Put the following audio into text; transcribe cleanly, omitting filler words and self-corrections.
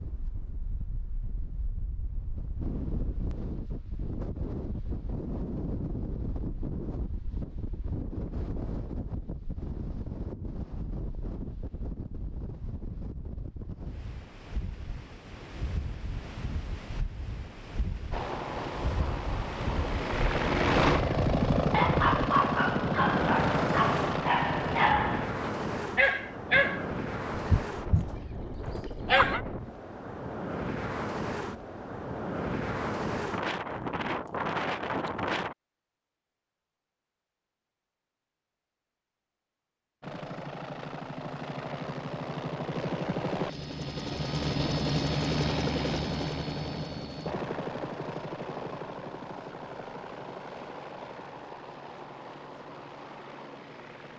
(no speech)